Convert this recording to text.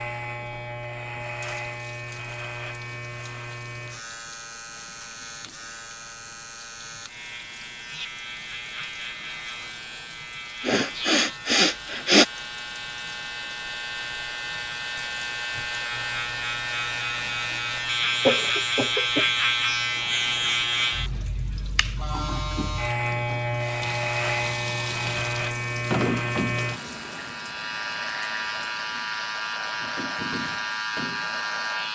(no speech)